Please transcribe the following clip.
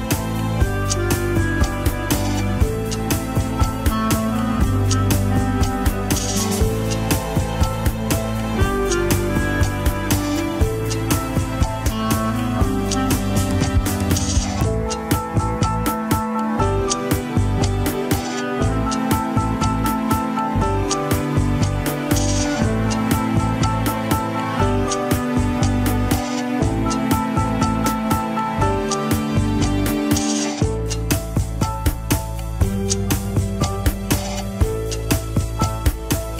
(no speech)